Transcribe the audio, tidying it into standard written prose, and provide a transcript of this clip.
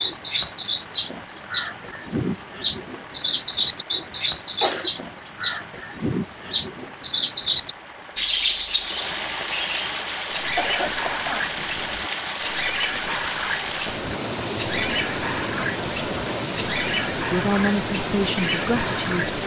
With our manifestations of gratitude,